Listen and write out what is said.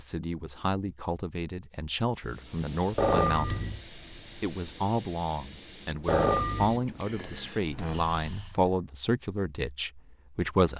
city was highly cultivated and sheltered from the north by mountains. It was oblong, and where falling out of the straight line followed the circular ditch, which was